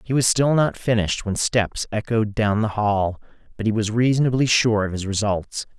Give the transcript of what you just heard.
He was still not finished when steps echoed down the hall, but he was reasonably sure of his results.